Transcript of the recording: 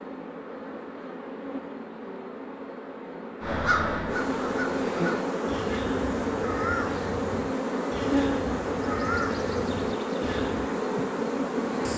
(no speech)